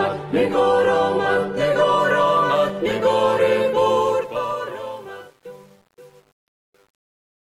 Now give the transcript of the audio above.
(no speech)